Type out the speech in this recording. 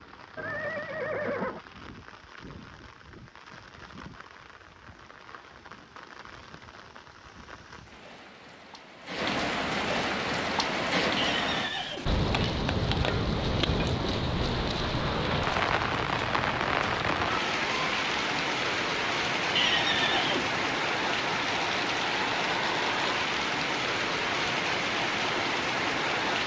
(no speech)